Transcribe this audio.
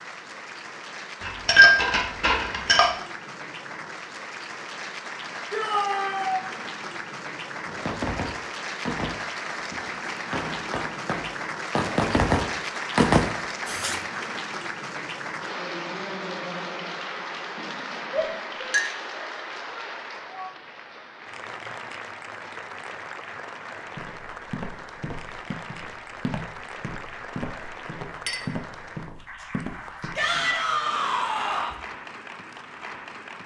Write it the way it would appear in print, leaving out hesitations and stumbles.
(no speech)